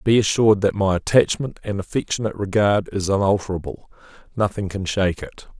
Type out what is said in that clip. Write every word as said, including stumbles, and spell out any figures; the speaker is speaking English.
Be assured that my attachment and affectionate regard is unalterable. Nothing can shake it.